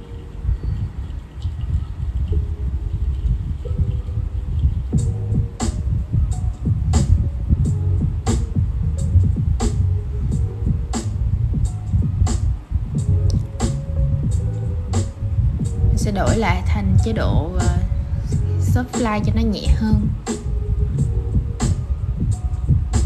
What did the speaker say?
Sẽ đổi lại thành chế độ soft fly cho nó nhẹ hơn.